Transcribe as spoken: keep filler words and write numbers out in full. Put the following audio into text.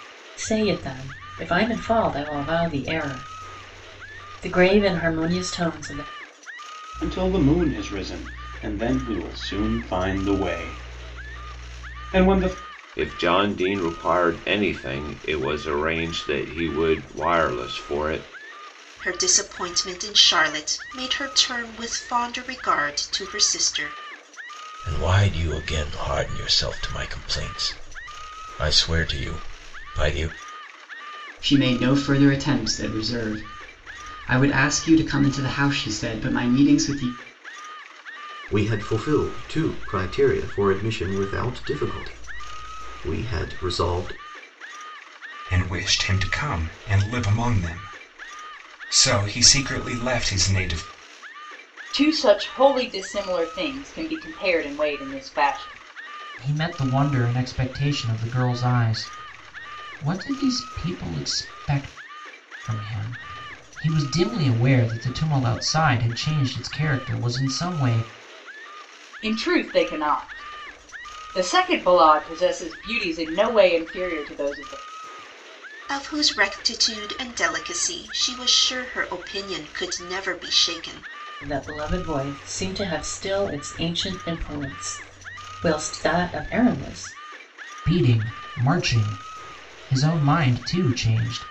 Say it then, if I am in fault I will avow the error. The grave and harmonious tones of the... Until the moon has risen, and then we will soon find the way. And when the... If John Dean required anything, it was arranged that he would wireless for it. Her disappointment in Charlotte made her turn with fonder regard to her sister. And why do you again harden yourself to my complaints? I swear to you, by the... She made no further attempts at reserve. I would ask you to come into the house, she said, but my meetings with you... We had fulfilled two criteria for admission without difficulty. We had resolved and wished him to come and live among them. So he secretly left his native... Two such wholly dissimilar things can be compared and weighed in this fashion. He met the wonder and expectation of the girl's eyes. What did these people expect from him? He was dimly aware that the tumult outside had changed its character, was in some way... In truth, they cannot. The second ballade possesses beauties in no way inferior to those of the... Of whose rectitude and delicacy she was sure her opinion could never be shaken. That beloved voice seemed to have still its ancient influence, whilst that of Aramis... Beating, marching. His own mind, too, changed.